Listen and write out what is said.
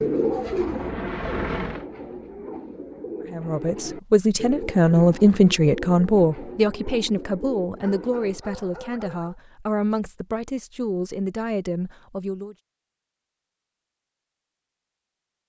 Abraham Roberts was Lieutenant Colonel of Infantry at Cawnpore. The occupation of Kabul and the glorious Battle of Kandahar are amongst the brightest jewels in the diadem of your Lordship.